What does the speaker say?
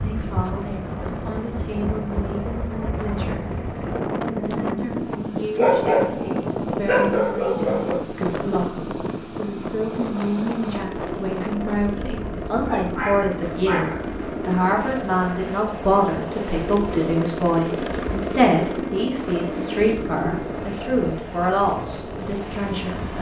They followed him and found the table laden on a litter. In the center of a huge table, bearing the great Good Luck, with a silken Union Jack waving proudly. Unlike Corliss of Yale, the Harvard man did not bother to pick up the newsboy. Instead, he seized the streetcar and threw it for a loss. This treasure